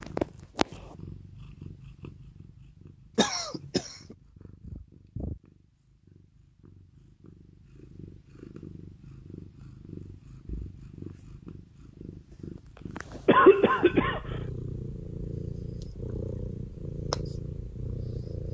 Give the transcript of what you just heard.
(no speech)